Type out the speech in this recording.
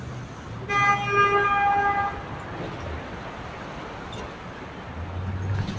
(no speech)